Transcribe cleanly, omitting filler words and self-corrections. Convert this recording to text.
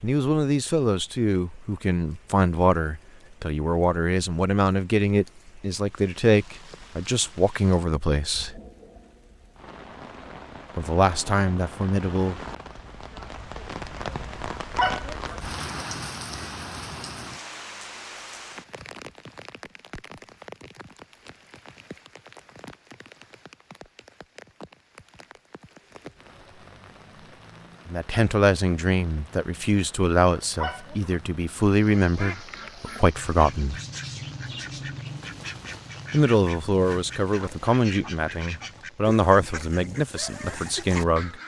And he was one of these fellows too, who can find water, tell you where water is and what amount of getting it is likely to take by just walking over the place. But the last time that formidable that tantalizing dream that refused to allow itself either to be fully remembered or quite forgotten. The middle of the floor was covered with a common jute matting, but on the hearth was a magnificent leopard skin rug